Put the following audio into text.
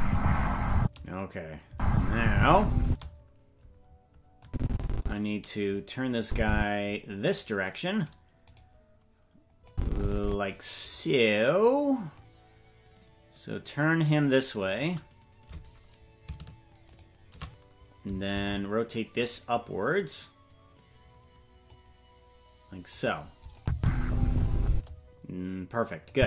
Okay. Now I need to turn this guy this direction. Like so. So turn him this way. And then rotate this upwards. Like so. Perfect. Good.